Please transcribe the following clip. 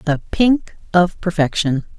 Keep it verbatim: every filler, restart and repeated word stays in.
The Pink of Perfection.